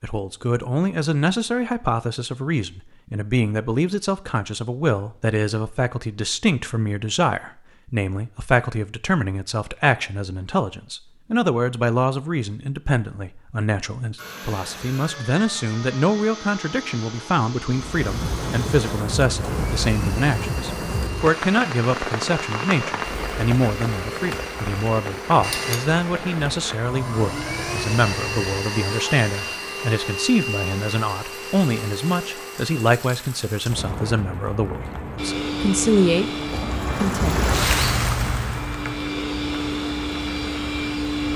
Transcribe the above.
It holds good only as a necessary hypothesis of reason in a being that believes itself conscious of a will, that is, of a faculty distinct from mere desire, namely, a faculty of determining itself to action as an intelligence. In other words, by laws of reason independently, unnatural instincts. Philosophy must then assume that no real contradiction will be found between freedom and physical necessity, the same human actions, for it cannot give up a conception of nature, any more than that of freedom. Any more of it ought is than what he necessarily would as a member of the world of the understanding, and is conceived by him as an ought only inasmuch as he likewise considers himself as a member of the world. Conciliate, content.